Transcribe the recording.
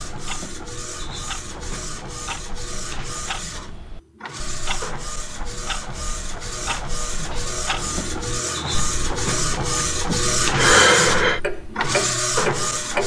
(no speech)